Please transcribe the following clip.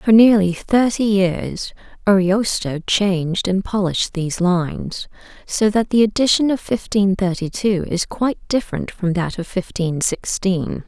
For nearly 30 years, Ariosto changed and polished these lines, so that the edition of 1532 is quite different from that of 1516.